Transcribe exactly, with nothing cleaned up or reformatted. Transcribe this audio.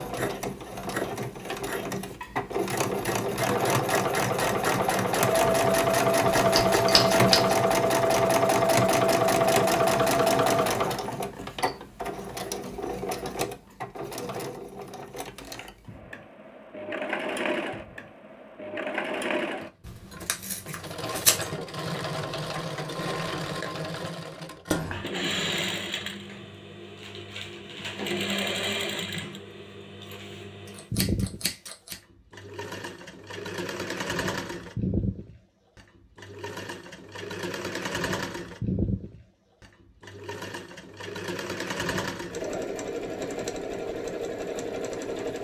(no speech)